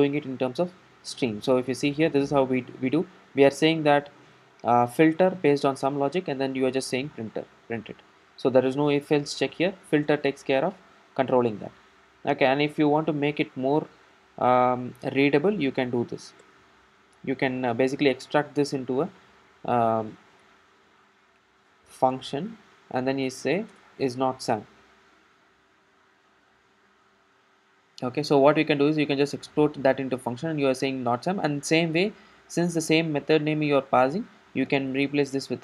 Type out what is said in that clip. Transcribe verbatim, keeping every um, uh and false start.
doing it in terms of stream. So if you see here, this is how we, we do. We are saying that uh, filter based on some logic, and then you are just saying printer, print it. So there is no if else check here. Filter takes care of controlling that. Okay, and if you want to make it more um, readable, you can do this. You can uh, basically extract this into a um, function, and then you say is not Sam. Okay, so what you can do is you can just export that into function, and you are saying not Sam. And same way, since the same method name you are passing, you can replace this with